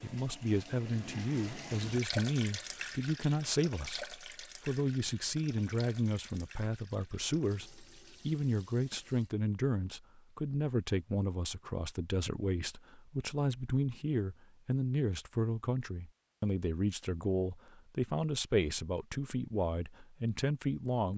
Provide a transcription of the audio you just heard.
it must be as evident to you as it is to me that you cannot save us. For though you succeed in dragging us from the path of our pursuers, even your great strength and endurance could never take one of us across the desert waste which lies between here and the nearest fertile country." When they reached their goal they found a space about 2 feet wide and 10 feet long